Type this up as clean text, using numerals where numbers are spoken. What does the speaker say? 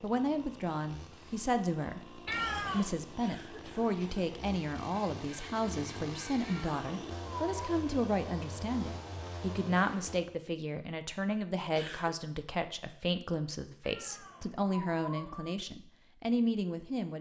But when they had withdrawn, he said to her, "Mrs. Bennet, before you take any or all of these houses for your son and daughter, let us come to a right understanding." He could not mistake the figure, and a turning of the head caused him to catch a faint glimpse of the face. Only her own inclination. Any meeting with him would